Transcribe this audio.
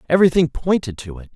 Everything pointed to it.